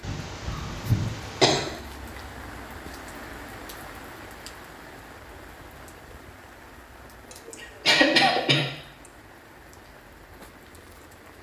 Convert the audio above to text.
(no speech)